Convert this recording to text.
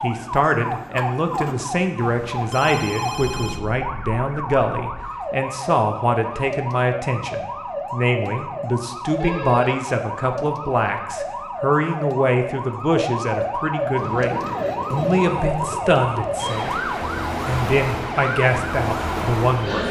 He started and looked in the same direction as I did, which was right down the gully, and saw what had taken my attention, namely, the stooping bodies of a couple of blacks hurrying away through the bushes at a pretty good rate. Only a bit stunned, it said. And then I gasped out the one word.